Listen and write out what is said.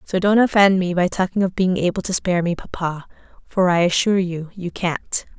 So don't offend me by talking of being able to spare me, Papa, for I assure you, you can't.